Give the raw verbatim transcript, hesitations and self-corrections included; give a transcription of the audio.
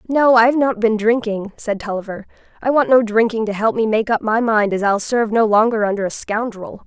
"No, I've not been drinking," said Tulliver. "I want no drinking to help me make up my mind as I'll serve no longer under a scoundrel."